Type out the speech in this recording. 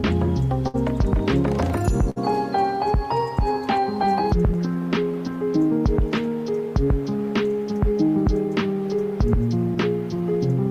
(no speech)